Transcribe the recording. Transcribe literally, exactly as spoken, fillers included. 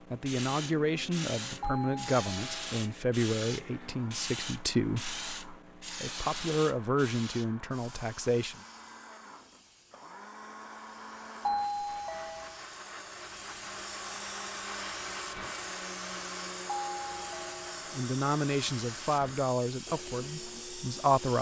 At the inauguration of the permanent government in February eighteen sixty-two, a popular aversion to internal taxation in denominations of five dollars and upward was authorized.